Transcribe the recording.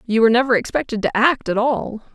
You were never expected to act at all.